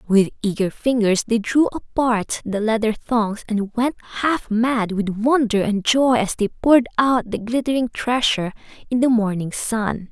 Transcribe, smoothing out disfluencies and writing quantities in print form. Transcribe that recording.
With eager fingers, they drew apart the leather thongs and went half mad with wonder and joy as they poured out the glittering treasure in the morning sun.